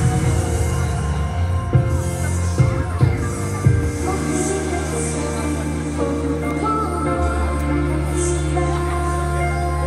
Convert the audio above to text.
(no speech)